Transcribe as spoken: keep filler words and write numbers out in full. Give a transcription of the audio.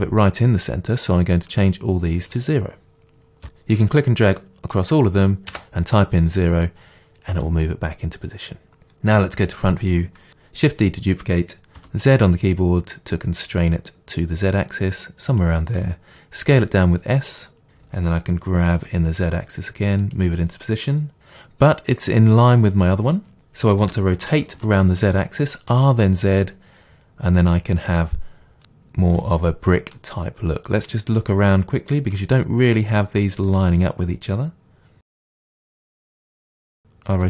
but right in the center, so I'm going to change all these to zero. You can click and drag across all of them and type in zero and it will move it back into position. Now let's go to front view, Shift D to duplicate, Z on the keyboard to constrain it to the Z axis, somewhere around there, scale it down with S, and then I can grab in the Z axis again, move it into position, but it's in line with my other one, so I want to rotate around the Z axis, R then Z, and then I can have more of a brick type look. Let's just look around quickly because you don't really have these lining up with each other. I'll